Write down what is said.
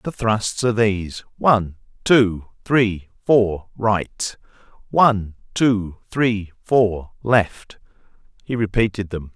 The thrusts are these: 1, 2, 3, 4, right. 1, 2, 3, 4, left. He repeated them.